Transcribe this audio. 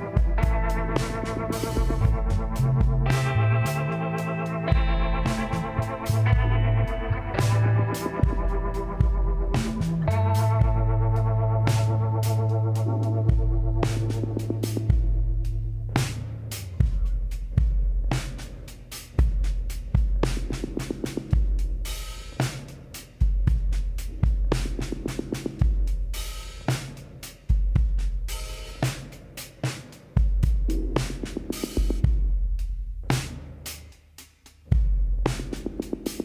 (no speech)